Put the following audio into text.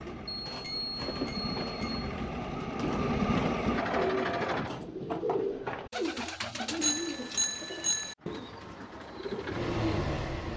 (no speech)